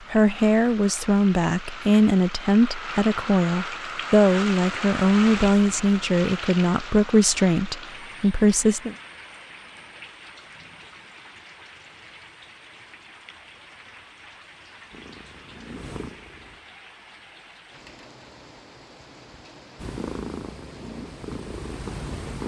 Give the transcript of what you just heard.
Her hair was thrown back in an attempt at a coil, though, like her own rebellious nature, it could not brook restraint and persisted.